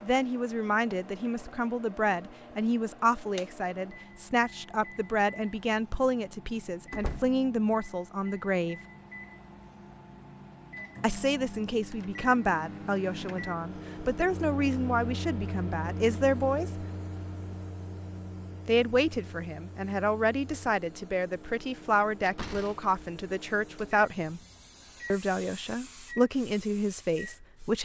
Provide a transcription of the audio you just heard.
Then he was reminded that he must crumble the bread, and he was awfully excited, snatched up the bread and began pulling it to pieces and flinging the morsels on the grave. "I say this in case we become bad," Alyosha went on, "but there's no reason why we should become bad, is there, boys?" They had waited for him, and had already decided to bear the pretty flower-decked little coffin to the church without him, observed Alyosha, looking into his face, which